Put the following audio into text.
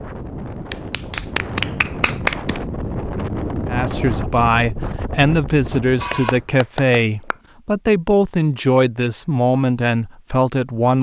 Passers-by and the visitors to the cafe, but they both enjoyed this moment and felt at one